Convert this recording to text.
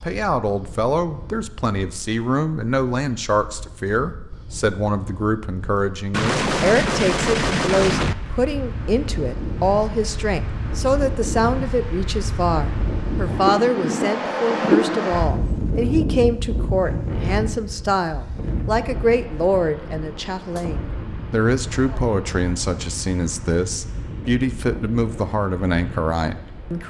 "Pay out, old fellow. There's plenty of sea room and no land sharks to fear," said one of the group encouragingly. Eric takes it and blows it, putting into it all his strength, so that the sound of it reaches far. Her father was sent for first of all, and he came to court in handsome style, like a great lord and a chatelaine. There is true poetry in such a scene as this, beauty fit to move the heart of an anchorite.